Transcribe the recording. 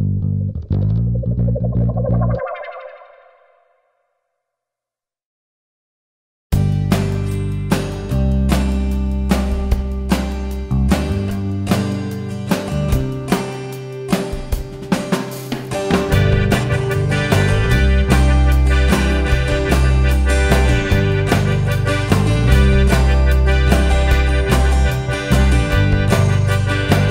(no speech)